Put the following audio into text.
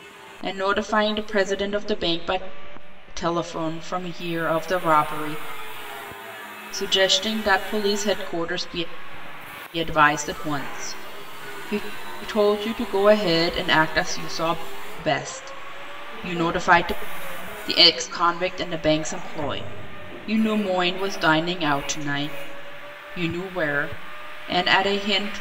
and notifying the president of the bank by telephone from here of the robbery, suggesting that police headquarters be advised at once. He told you to go ahead and act as you saw best. You notified the ex-convict and the bank's employee. You knew Moyne was dining out tonight. You knew where, and at a hint